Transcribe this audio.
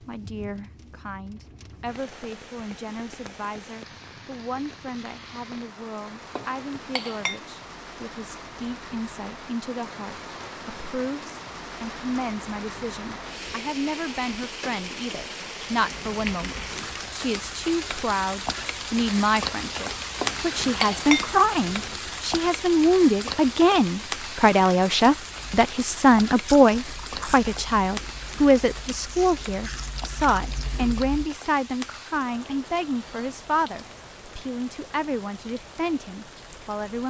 My dear, kind, ever faithful and generous adviser, the one friend I have in the world, Ivan Feodorovitch, with his deep insight into the heart, approves and commends my decision. I have never been her friend either, not for one moment. She is too proud to need my friendship." "But she has been crying. She has been wounded again," cried Alyosha. That his son, a boy, quite a child, who was at the school here, saw it, and ran beside them crying and begging for his father, appealing to everyone to defend him, while everyone